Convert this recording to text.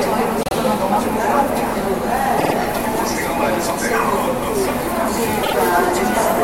(no speech)